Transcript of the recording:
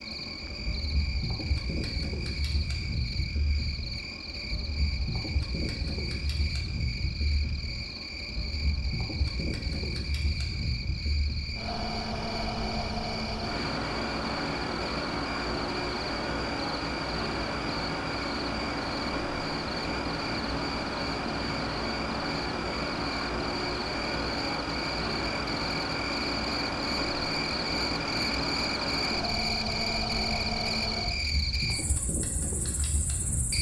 (no speech)